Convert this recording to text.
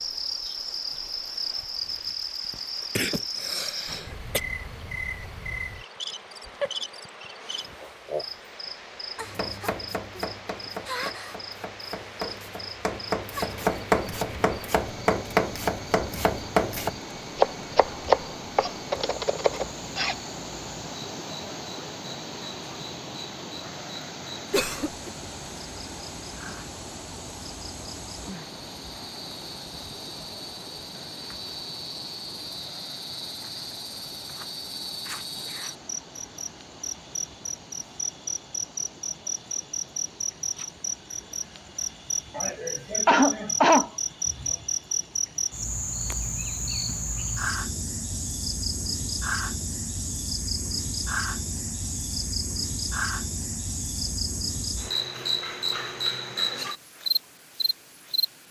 (no speech)